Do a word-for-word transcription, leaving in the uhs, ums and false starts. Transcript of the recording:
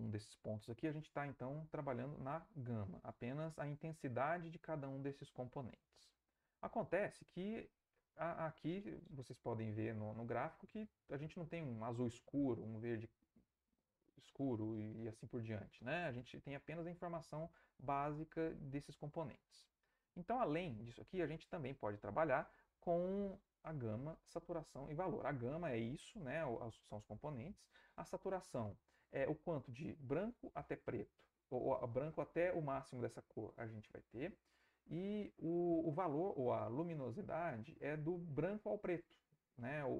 um desses pontos aqui, a gente está então trabalhando na gama, apenas a intensidade de cada um desses componentes. Acontece que a, aqui vocês podem ver no, no gráfico que a gente não tem um azul escuro, um verde escuro e, e assim por diante, né? A gente tem apenas a informação básica desses componentes. Então, além disso aqui, a gente também pode trabalhar com a gama, saturação e valor. A gama é isso, né? São os componentes. A saturação é o quanto de branco até preto, ou branco até o máximo dessa cor a gente vai ter. E o, o valor, ou a luminosidade, é do branco ao preto, né? O,